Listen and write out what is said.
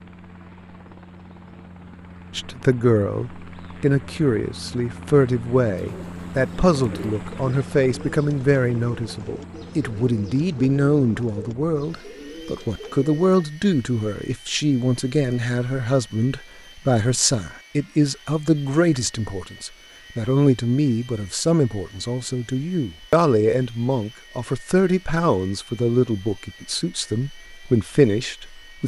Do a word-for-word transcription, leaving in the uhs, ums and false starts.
The girl, in a curiously furtive way, that puzzled look on her face becoming very noticeable. It would indeed be known to all the world, but what could the world do to her if she once again had her husband by her side? It is of the greatest importance, not only to me, but of some importance also to you. Jolly and Monk offer thirty pounds for the little book if it suits them, when finished,